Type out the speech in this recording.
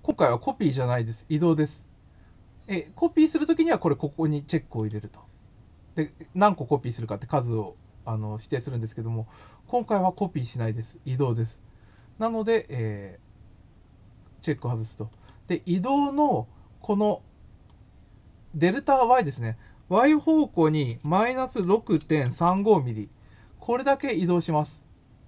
今回はコピーじゃないです。移動です。コピーするときにはここにチェックを入れると。で、何個コピーするかって数を指定するんですけども、今回はコピーしないです。移動です。なので、チェックを外すと。で、移動のこのデルタ y ですね。y 方向にマイナス 6.35 ミリ。これだけ移動します。